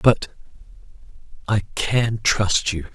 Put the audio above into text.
But I can trust you.